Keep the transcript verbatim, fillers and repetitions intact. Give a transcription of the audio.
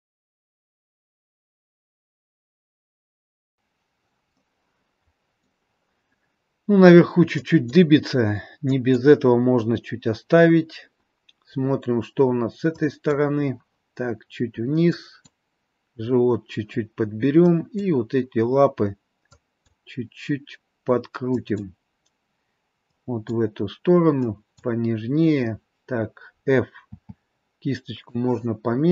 Ну, наверху чуть-чуть дыбится. Не без этого можно чуть оставить. Смотрим, что у нас с этой стороны. Так, чуть вниз. Живот чуть-чуть подберем. И вот эти лапы чуть-чуть подкрутим. Вот в эту сторону. Понежнее. Так, F. Кисточку можно поменять.